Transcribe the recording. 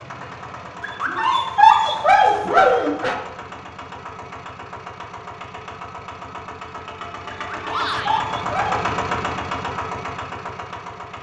(no speech)